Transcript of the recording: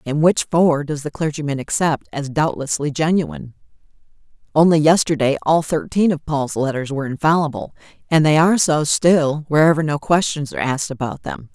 and which 4 does the clergyman accept as doubtlessly genuine? Only yesterday, all 13 of Paul's letters were infallible, and they are so still wherever no questions are asked about them.